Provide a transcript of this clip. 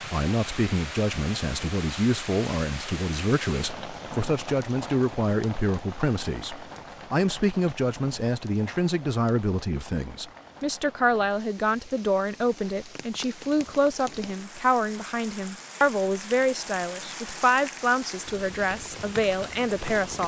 I am not speaking of judgments as to what is useful or as to what is virtuous, for such judgments do require empirical premises. I am speaking of judgments as to the intrinsic desirability of things. Mr. Carlyle had gone to the door and opened it, and she flew close up to him, cowering behind him. Marvell was very stylish, with 5 flounces to her dress, a veil, and a parasol.